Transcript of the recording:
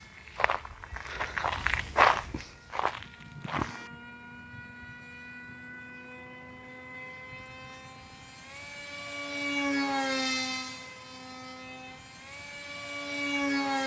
(no speech)